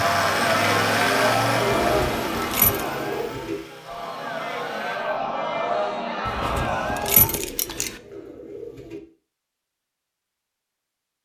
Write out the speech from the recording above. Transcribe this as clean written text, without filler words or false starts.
(no speech)